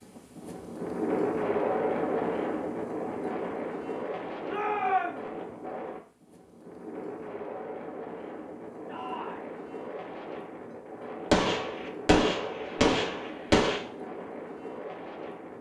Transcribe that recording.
(no speech)